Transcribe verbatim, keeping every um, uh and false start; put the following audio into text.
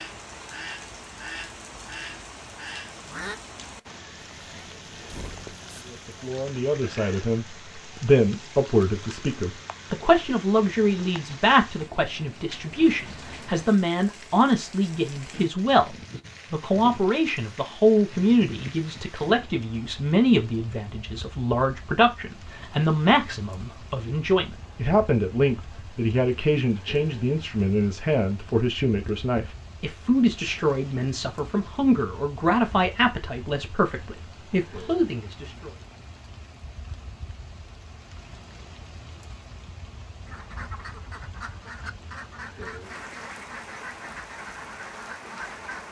More on the other side of him, then upward at the speaker. The question of luxury leads back to the question of distribution. Has the man honestly gained his wealth? The cooperation of the whole community gives to collective use many of the advantages of large production, and the maximum of enjoyment. It happened at length that he had occasion to change the instrument in his hand for his shoemaker's knife. If food is destroyed, men suffer from hunger or gratify appetite less perfectly. If clothing is destroyed...